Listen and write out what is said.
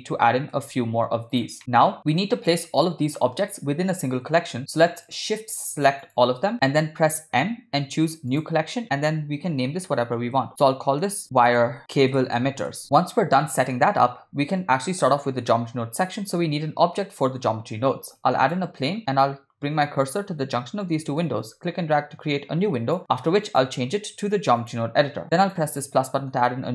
to add in a few more of these. Now we need to place all of these objects within a single collection. So let's shift select all of them and then press N and choose new collection, and then we can name this whatever we want. So I'll call this wire cable emitters. Once we're done setting that up, we can actually start off with the geometry node section. So we need an object for the geometry nodes. I'll add in a plane and I'll bring my cursor to the junction of these two windows, click and drag to create a new window, after which I'll change it to the geometry node editor. Then I'll press this plus button to add in a